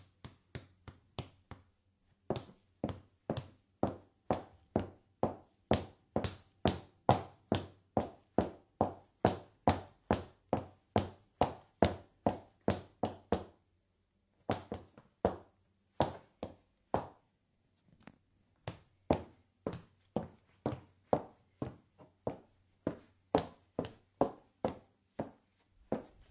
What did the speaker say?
(no speech)